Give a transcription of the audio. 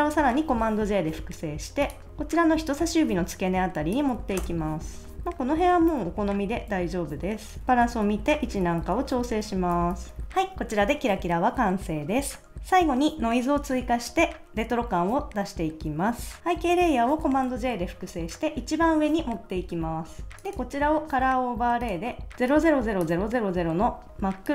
をさらにコマンド J で複製して、こちらの人差し指の付け根あたりに持っていきます。この辺はもうお好みで大丈夫です。バランスを見て位置なんかを調整します。はい、こちらでキラキラは完成です。最後にノイズを追加してレトロ感を出していきます。背景レイヤーをコマンド J で複製して一番上に持っていきます。で、こちらをカラーオーバーレイで00000の真っ黒